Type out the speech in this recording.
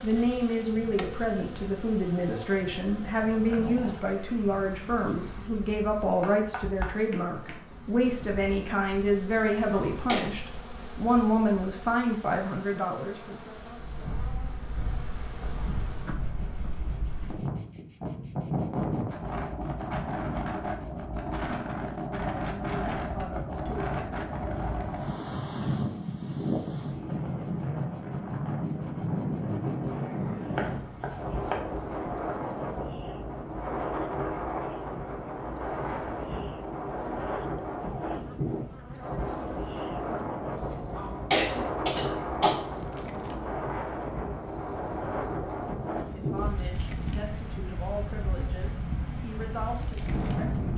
The name is really a present to the Food Administration, having been used by 2 large firms who gave up all rights to their trademark. Waste of any kind is very heavily punished. One woman was fined $500 bondage, destitute of all privileges, he resolved to